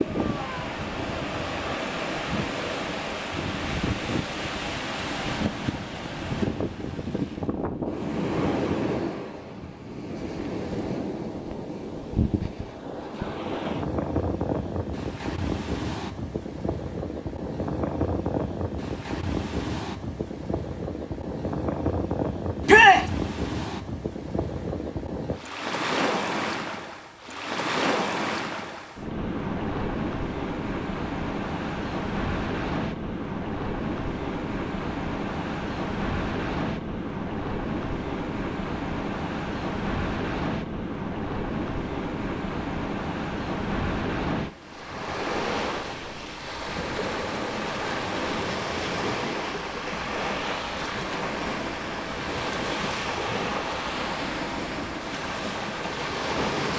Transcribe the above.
(no speech)